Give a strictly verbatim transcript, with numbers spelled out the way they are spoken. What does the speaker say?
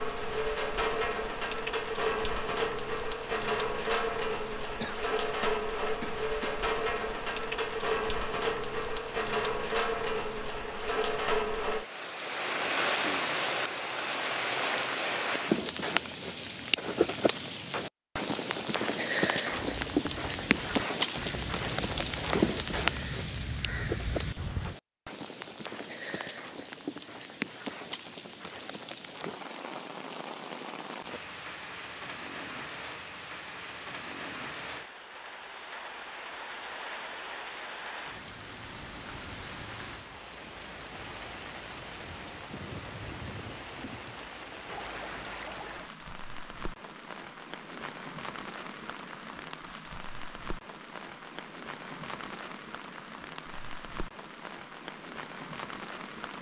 (no speech)